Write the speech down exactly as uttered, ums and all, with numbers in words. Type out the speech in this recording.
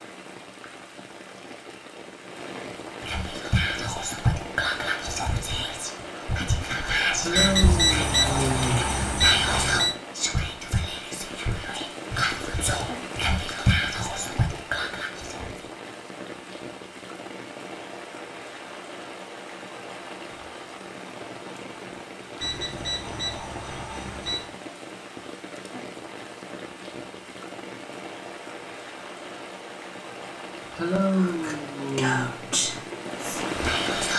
Hello. Goat.